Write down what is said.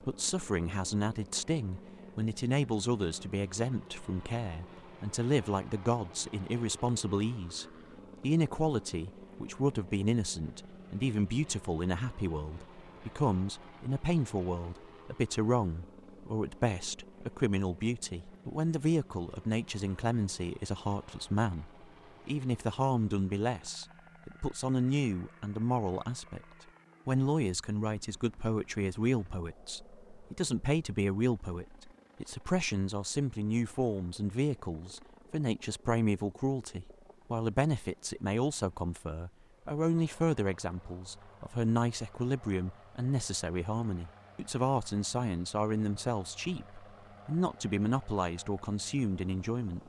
But suffering has an added sting when it enables others to be exempt from care and to live like the gods in irresponsible ease. The inequality, which would have been innocent and even beautiful in a happy world, becomes, in a painful world, a bitter wrong, or at best, a criminal beauty. But when the vehicle of nature's inclemency is a heartless man, even if the harm done be less, it puts on a new and a moral aspect. When lawyers can write as good poetry as real poets, it doesn't pay to be a real poet. Its oppressions are simply new forms and vehicles for nature's primeval cruelty, while the benefits it may also confer are only further examples of her nice equilibrium and necessary harmony. Fruits of art and science are in themselves cheap, and not to be monopolised or consumed in enjoyment.